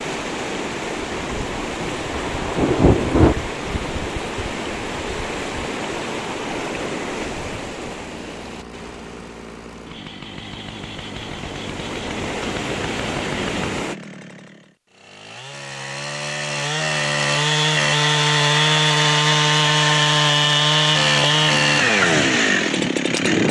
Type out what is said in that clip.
(no speech)